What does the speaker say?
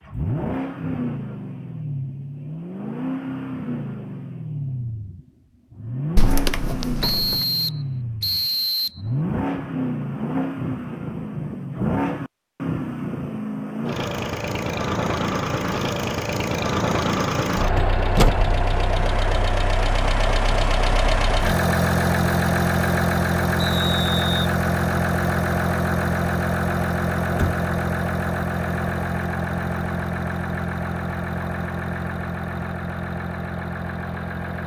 (no speech)